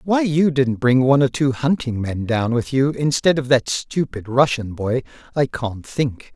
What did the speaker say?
Why you didn't bring 1 or 2 hunting men down with you instead of that stupid Russian boy, I can't think.